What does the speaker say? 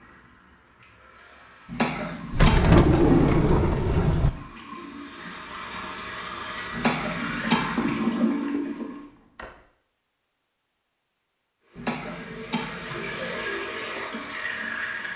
(no speech)